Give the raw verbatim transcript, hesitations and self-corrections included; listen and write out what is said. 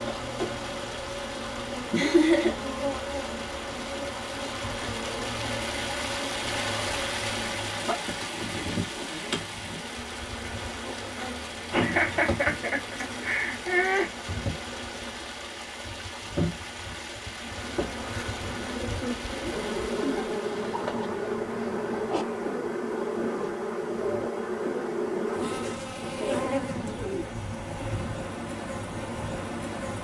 (no speech)